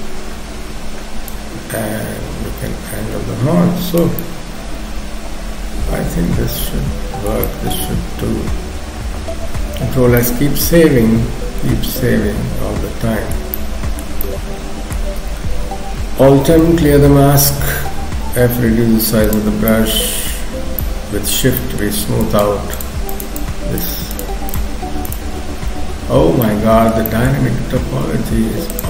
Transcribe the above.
and we can angle the knot. So I think this should work, this should do. Control S, keep saving all the time. Alt-M, clear the mask. F, reduce the size of the brush. With Shift we smooth out this. Oh my god, the dynamic topology is